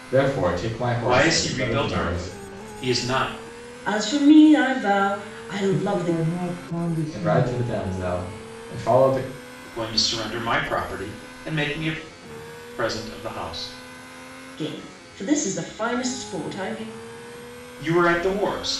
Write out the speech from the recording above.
Therefore, take my horse. Why is he rebuilt Earth? He is not. As for me, I vow, I love the and ride to the damsel, and follow the... Going to surrender my property, and make me a present of the house. Game, for this is the finest sport I've... You were at the wars.